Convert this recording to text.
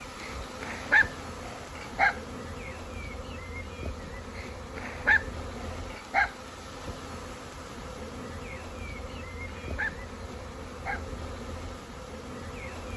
(no speech)